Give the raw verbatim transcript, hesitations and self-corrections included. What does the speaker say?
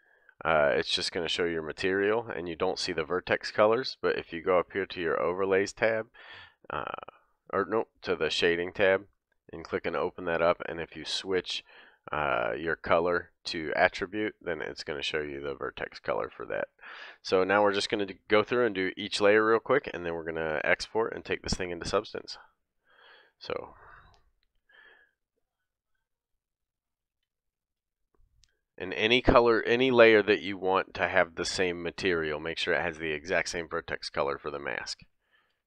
uh, it's just going to show your material and you don't see the vertex colors. But if you go up here to your overlays tab, uh, or no, to the shading tab and click and open that up, and if you switch uh, your color to attribute, then it's going to show you the vertex color for that. So now we're just going to go through and do each layer real quick, and then we're going to export and take this thing into Substance. So in any color, any layer that you want to have the same material, make sure it has the exact same vertex color for the mask.